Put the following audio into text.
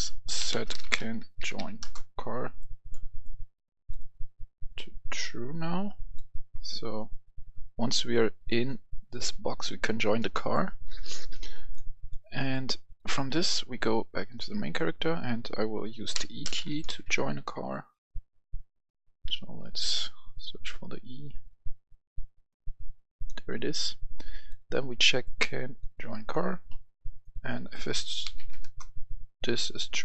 set can join car to true now. So once we are in this box we can join the car, and from this we go back into the main character, and I will use the E key to join a car. So let's search for the E. There it is. Then we check can join car, and if this is true